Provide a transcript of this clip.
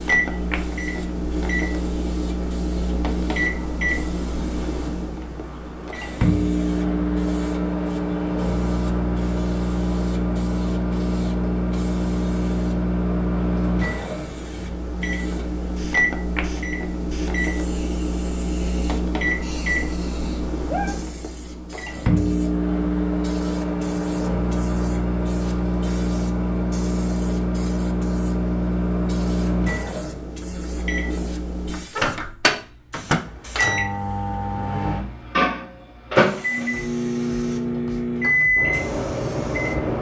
(no speech)